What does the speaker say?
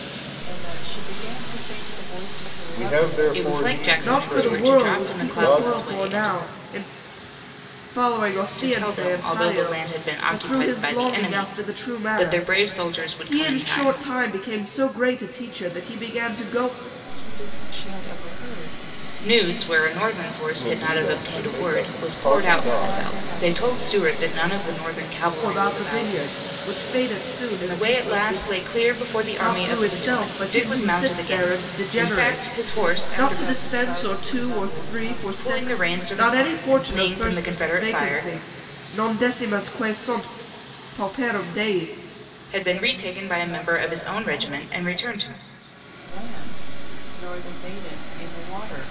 It was like Jackson's sword to drop from the clouds this way to tell them, although the land had been occupied by the enemy, that their brave soldiers would come in time. He in short time became so great a teacher that he began to go... Sweetest she had ever heard. News, where a northern force could not have obtained a word, was poured out from the south. They told Stuart that none of the northern cavalry was about. Which faded soon, and the way at last lay clear before the army of Potomac. Dick was mounted again. In fact, his horse, not to dispense or 2 or 3 for 6, pulling the reins from his hands, fleeing from the Confederate fire, non decimas quae sunt pauperum Dei, had been retaken by a member of his own regiment and returned to him. Land, nor they bathed in the water.